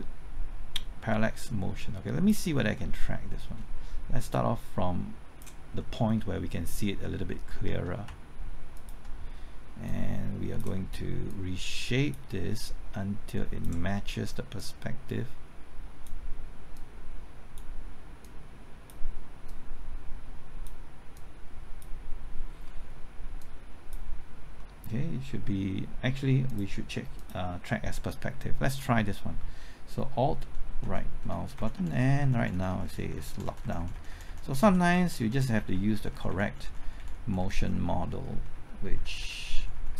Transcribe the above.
parallax motion. Okay, let me see whether I can track this one. Let's start off from the point where we can see it a little bit clearer, and we are going to reshape this until it matches the perspective. Okay, it should be, actually we should check track as perspective. Let's try this one. So Alt right mouse button, and right now I say it's locked down. So sometimes you just have to use the correct motion model, which